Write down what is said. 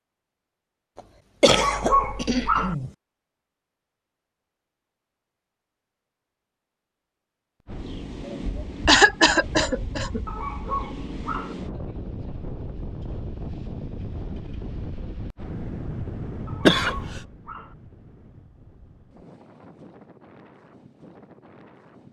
(no speech)